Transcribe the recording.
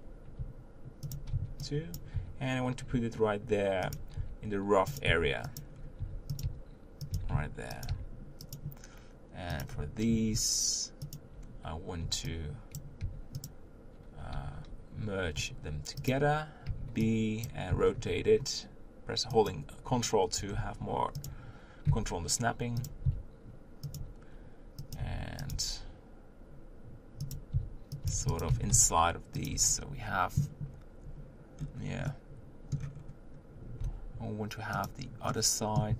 2, and I want to put it right there in the rough area, right there. And for these, I want to merge them together, B, and rotate it, holding Control to have more control on the snapping, and sort of inside of these. So we have, I want to have the other side